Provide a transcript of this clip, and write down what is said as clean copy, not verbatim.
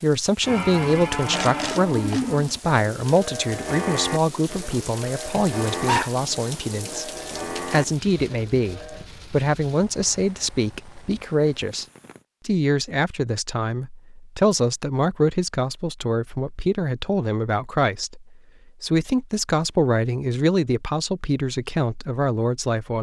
Your assumption of being able to instruct, or lead, or inspire a multitude or even a small group of people may appall you as being colossal impudence, as indeed it may be. But having once essayed to speak, be courageous. 50 years after this time tells us that Mark wrote his gospel story from what Peter had told him about Christ. So we think this gospel writing is really the Apostle Peter's account of our Lord's life on